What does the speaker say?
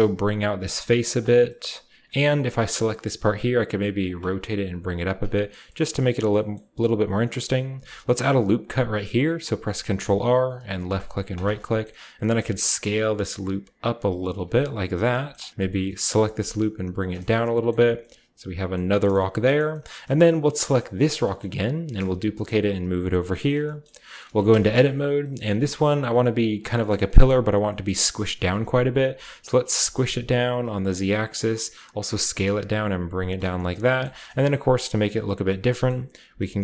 bring out this face a bit. And if I select this part here, I could maybe rotate it and bring it up a bit just to make it a little bit more interesting. Let's add a loop cut right here. So press Ctrl R and left click and right click. And then I could scale this loop up a little bit like that. Maybe select this loop and bring it down a little bit. So we have another rock there. And then we'll select this rock again and we'll duplicate it and move it over here. We'll go into edit mode, and this one I want to be kind of like a pillar, but I want it to be squished down quite a bit. So let's squish it down on the Z-axis, also scale it down and bring it down like that. And then of course, to make it look a bit different, we can